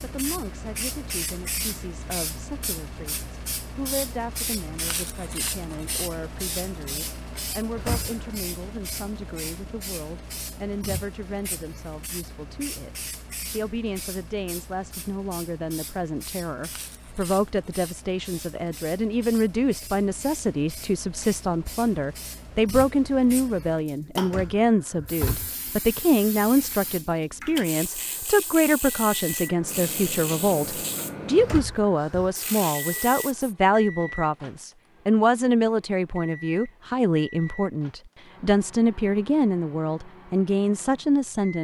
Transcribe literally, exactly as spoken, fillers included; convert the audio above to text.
but the monks had hitherto been a species of secular priests, who lived after the manner of the present canons or prebendaries, and were both intermingled in some degree with the world, and endeavored to render themselves useful to it. The obedience of the Danes lasted no longer than the present terror, provoked at the devastations of Edred, and even reduced by necessity to subsist on plunder. They broke into a new rebellion, and were again subdued. But the king, now instructed by experience, took greater precautions against their future revolt. Guipuscoa, though a small, was doubtless a valuable province, and was, in a military point of view, highly important. Dunstan appeared again in the world, and gained such an ascendant